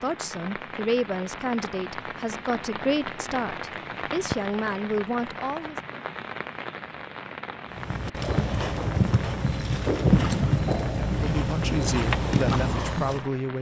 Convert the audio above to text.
Watson, the Ravens' candidate, has got a great start. This young man will want all his... It'll be much easier. That message probably awaits